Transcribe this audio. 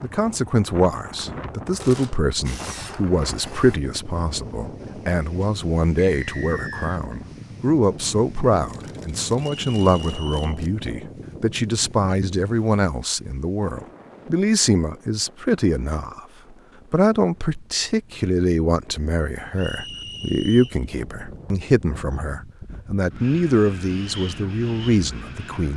The consequence was that this little person, who was as pretty as possible, and was one day to wear a crown, grew up so proud and so much in love with her own beauty that she despised everyone else in the world. Bellissima is pretty enough, but I don't particularly want to marry her. You can keep her, hidden from her, and that neither of these was the real reason of the Queen's